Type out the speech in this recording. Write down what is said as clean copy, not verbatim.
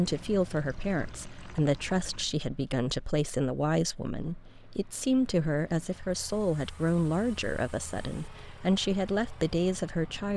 To feel for her parents and the trust she had begun to place in the wise woman, it seemed to her as if her soul had grown larger of a sudden, and she had left the days of her childhood